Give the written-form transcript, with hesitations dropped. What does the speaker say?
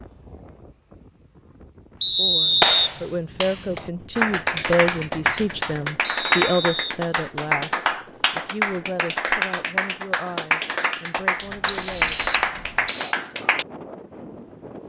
But when Ferko continued to beg and beseech them, the eldest said at last, "If you will let us cut out one of your eyes and break one of your legs,